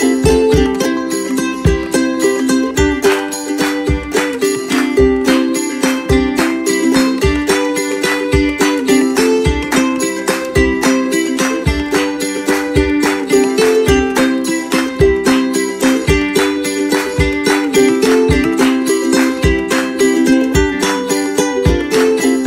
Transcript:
(no speech)